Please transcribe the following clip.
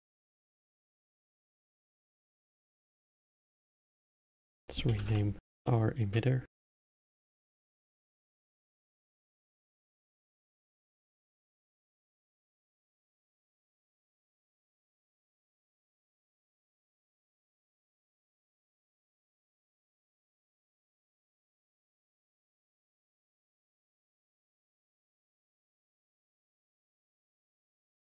Let's rename our emitter.